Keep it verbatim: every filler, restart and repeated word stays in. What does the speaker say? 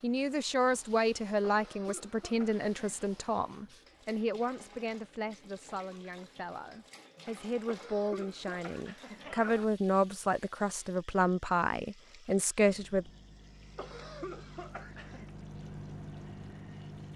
He knew the surest way to her liking was to pretend an interest in Tom, and he at once began to flatter the sullen young fellow. His head was bald and shining, covered with knobs like the crust of a plum pie, and skirted with